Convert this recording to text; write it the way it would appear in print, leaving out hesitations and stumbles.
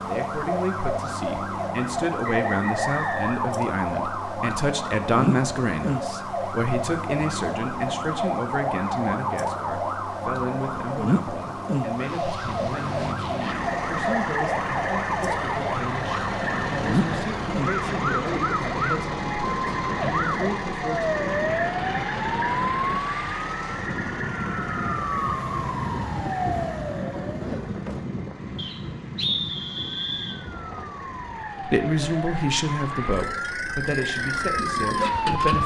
They accordingly put to sea, and stood away round the south end of the island, and touched at Don Mascarenhas, where he took in a surgeon, and stretching over again to Madagascar, fell in with Embonabla, and made of his people and for some days the captain of his people came and received great civility with the heads of the goods, and were free before today. It reasonable he should have the boat, but that it should be set to sail for the benefit